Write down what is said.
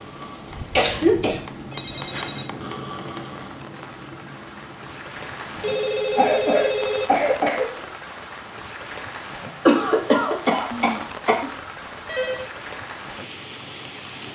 (no speech)